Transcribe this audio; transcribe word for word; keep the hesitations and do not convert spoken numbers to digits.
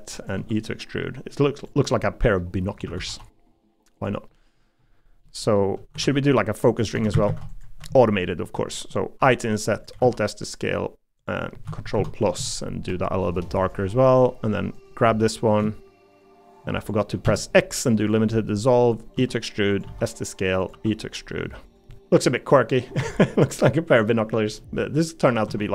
and E to extrude. It looks looks like a pair of binoculars. Why not? So should we do like a focus ring as well? Automated, of course. So I to inset, Alt S to scale, and Control plus, and do that a little bit darker as well. And then grab this one. And I forgot to press X and do limited dissolve, E to extrude, S to scale, E to extrude. Looks a bit quirky. Looks like a pair of binoculars, but this turned out to be like